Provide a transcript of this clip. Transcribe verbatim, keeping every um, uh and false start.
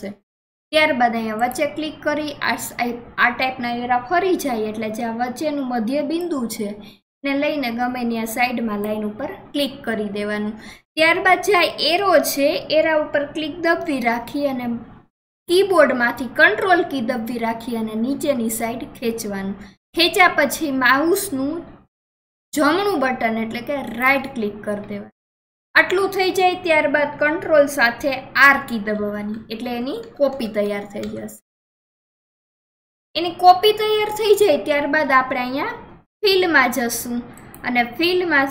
ત્યારબાદ અહીંયા વચ્ચે ક્લિક કરી આ ટાઈપના એરા ફરી જાય એટલે જે આ વચ્ચેનું મધ્ય બિંદુ છે ને લઈને ગમે ત્યાં સાઈડમાં લાઈન ઉપર ક્લિક કરી દેવાનું. ત્યારબાદ જે આ એરો છે એરા ઉપર ક્લિક દબવી રાખી અને કીબોર્ડમાંથી કંટ્રોલ કી દબવી રાખી અને નીચેની સાઈડ ખેંચવાનું. ખેંચ્યા પછી માઉસનું જમણું બટન એટલે કે રાઈટ ક્લિક કરી દેવાનું. આટલું થઈ જાય ત્યારબાદ કંટ્રોલ સાથે આર કી દબાવવાની એટલે એની કોપી તૈયાર થઈ જશે. એની કોપી તૈયાર થઈ જાય ત્યારબાદ આપણે અહીંયા ફિલમાં જશું અને ફિલમાં